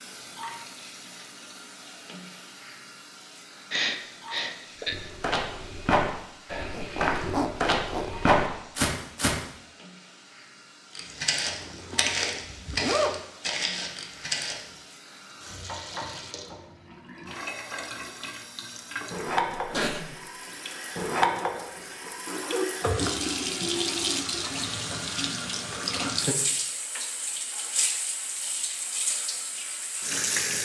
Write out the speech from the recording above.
(no speech)